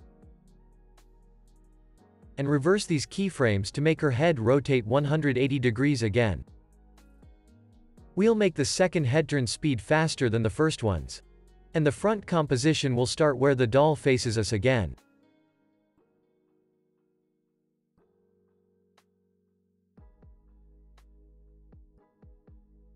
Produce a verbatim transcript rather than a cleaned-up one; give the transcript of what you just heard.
and reverse these keyframes to make her head rotate one hundred eighty degrees again. We'll make the second head turn speed faster than the first ones. And the front composition will start where the doll faces us again.